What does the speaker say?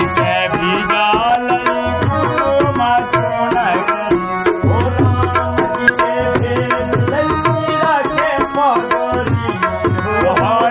(no speech)